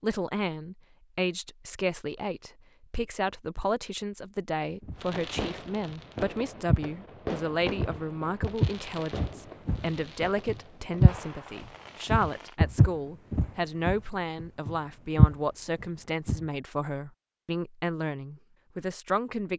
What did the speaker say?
Little Anne, aged scarcely 8, picks out the politicians of the day for her chief men. But Miss W was a lady of remarkable intelligence and of delicate, tender sympathy. Charlotte, at school, had no plan of life beyond what circumstances made for her, reading and learning. With a strong conviction